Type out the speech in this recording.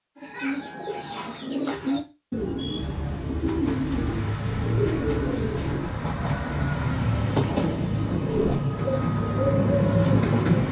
(no speech)